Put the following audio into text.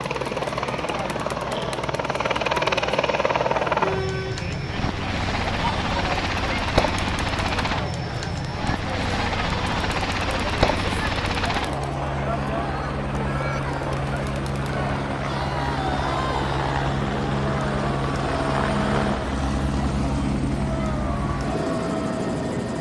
(no speech)